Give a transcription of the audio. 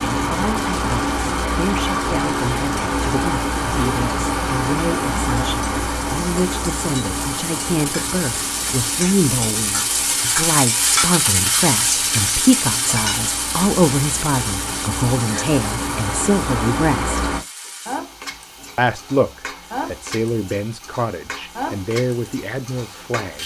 Being shut down from Hentec to the back of the abyss, a ray of sunshine, all of which descended in gigantic bursts with rainbow wings, a bright, sparkling crest, and peacock's eyes all over his body, a golden tail, and a silvery breast. Last look at Sailor Ben's cottage, and there was the Admiral's flag